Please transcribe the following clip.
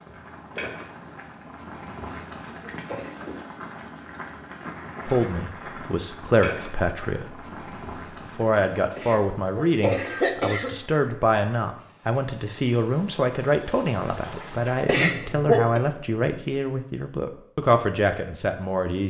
Hold Me was Cleric's Patria. Before I had got far with my reading, I was disturbed by a knock. I wanted to see your room so I could write Tony all about it, but I must tell her how I left you right here with your book. Took off her jacket and sat more at ease.